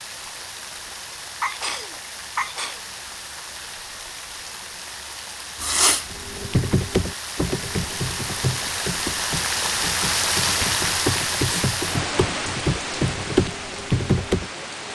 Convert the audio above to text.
(no speech)